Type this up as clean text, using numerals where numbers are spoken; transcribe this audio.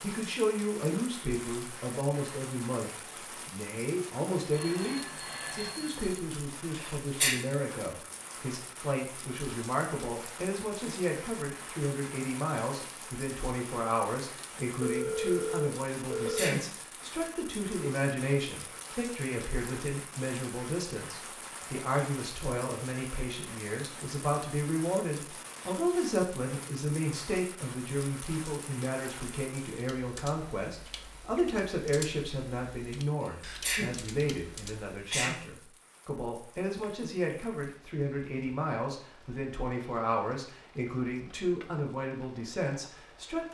He could show you a newspaper of almost every month, nay, almost every week. His newspapers were first published in America. His flight, which was remarkable, inasmuch as he had covered 380 miles within 24 hours, including 2 unavoidable descents, struck the Teuton imagination. Victory appeared within measurable distance. The arduous toil of many patient years was about to be rewarded. Although the Zeppelin is the main stake of the German people in matters pertaining to aerial conquest, other types of airships have not been ignored, as related in another chapter. Inasmuch as he had covered 380 miles within 24 hours, including 2 unavoidable descents, struck